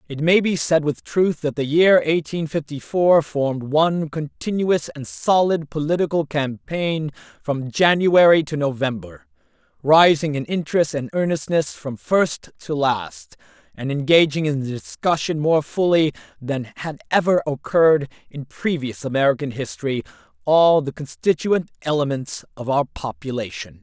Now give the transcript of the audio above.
It may be said with truth that the year 1854 formed one continuous and solid political campaign from January to November, rising in interest and earnestness from first to last, and engaging in the discussion more fully than had ever occurred in previous American history all the constituent elements of our population.